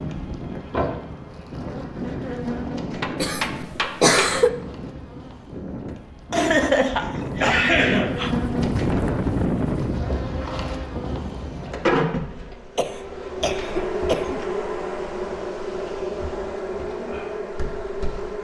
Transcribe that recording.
(no speech)